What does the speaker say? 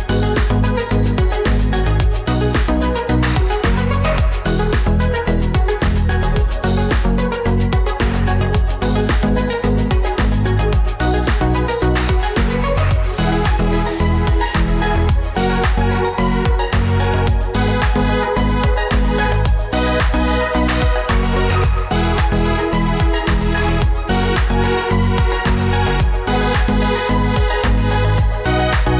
(no speech)